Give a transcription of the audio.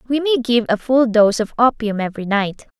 We may give a full dose of opium every night.